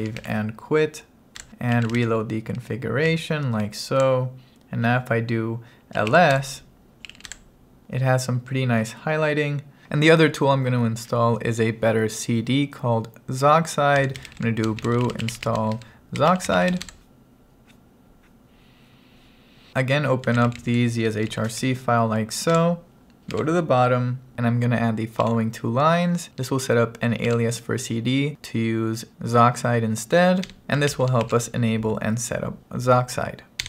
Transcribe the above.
save and quit and reload the configuration like so. And now if I do ls, it has some pretty nice highlighting. And the other tool I'm going to install is a better CD called Zoxide. I'm going to do brew install Zoxide. Again, open up the ZSHRC file like so. Go to the bottom, and I'm going to add the following 2 lines. This will set up an alias for CD to use Zoxide instead, and this will help us enable and set up Zoxide.